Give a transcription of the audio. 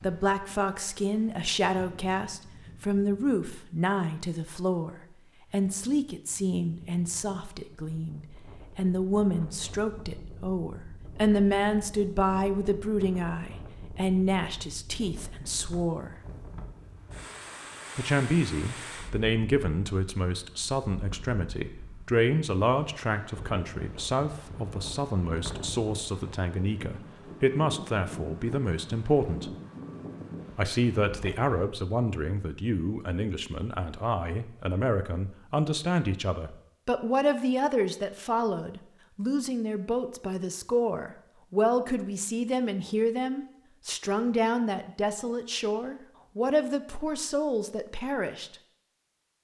the black fox skin a shadow cast from the roof nigh to the floor, and sleek it seemed, and soft it gleamed, and the woman stroked it o'er. And the man stood by with a brooding eye, and gnashed his teeth and swore. The Chambezi, the name given to its most southern extremity, drains a large tract of country south of the southernmost source of the Tanganyika. It must therefore be the most important. I see that the Arabs are wondering that you, an Englishman, and I, an American, understand each other. But what of the others that followed, losing their boats by the score? Well could we see them and hear them, strung down that desolate shore? What of the poor souls that perished?